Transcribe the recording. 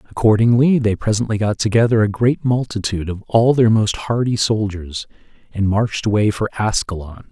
Accordingly, they presently got together a great multitude of all their most hardy soldiers, and marched away for Ascalon,